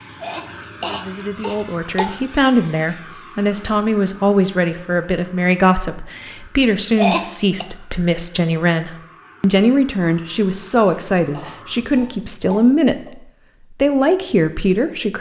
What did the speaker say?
He visited the old orchard. He found him there, and as Tommy was always ready for a bit of merry gossip, Peter soon ceased to miss Jenny Wren. When Jenny returned, she was so excited she couldn't keep still a minute. "They like here, Peter," she cried.